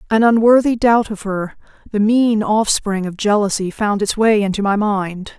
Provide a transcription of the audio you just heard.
An unworthy doubt of her, the mean offspring of jealousy, found its way into my mind.